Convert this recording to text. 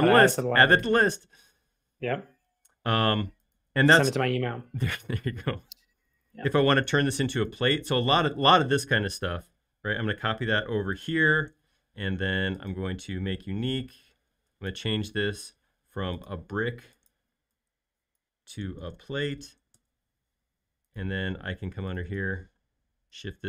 Add that to the list. Yep. And that's send it to my email. There you go. Yep. If I want to turn this into a plate, so a lot of this kind of stuff, right? I'm going to copy that over here, and then I'm going to make unique. I'm going to change this from a brick to a plate, and then I can come under here, shift